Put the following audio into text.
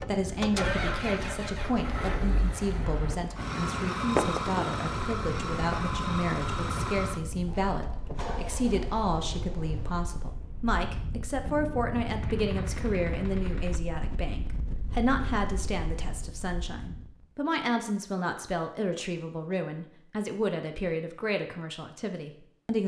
that his anger could be carried to such a point of inconceivable resentment as to refuse his daughter a privilege without which a marriage would scarcely seem valid, exceeded all she could believe possible. Mike, except for a fortnight at the beginning of his career in the New Asiatic Bank, had not had to stand the test of sunshine. But my absence will not spell irretrievable ruin, as it would at a period of greater commercial activity.